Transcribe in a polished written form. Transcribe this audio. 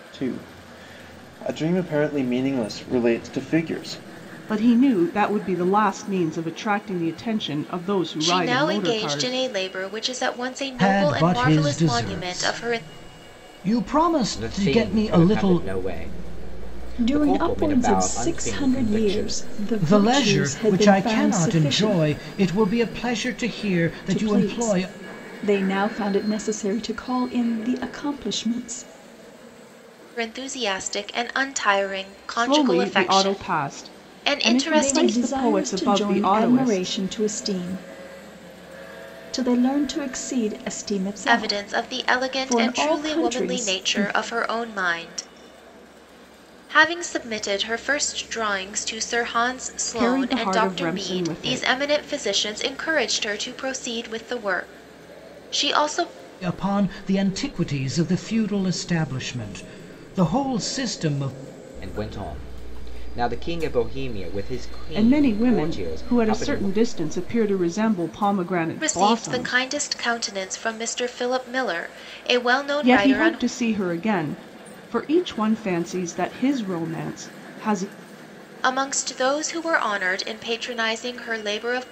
2. A dream apparently meaningless relates to figures. But he knew that would be the last means of attracting the attention of those who ride in motor cars. She now engaged in a labor which is at once a noble and marvelous monument of her... You promised to get me a little... No way. During upwards of 600 years, the leisure which I cannot enjoy, it will be a pleasure to hear that you employ... They now found it necessary to call in the accomplishments. Enthusiastic and untiring conjugal affection. The auto passed. An interesting the poets above the admiration to esteem, till they learned to exceed esteem itself. Evidence of the elegant and truly womanly nature of her own mind. Having submitted her first drawings to Sir Hans Sloane and Dr. Mead, these eminent physicians encouraged her to proceed with the work. She also upon the antiquities of the feudal establishment, the whole system of... And went on. Now the king of Bohemia, with his queen and many women who at a certain distance appear to resemble pomegranate blossoms, received the kindest countenance from Mr. Philip Miller, a well-known writer. Yet he hoped to see her again, for each one fancies that his romance has... Amongst those who were honored in patronizing her labor of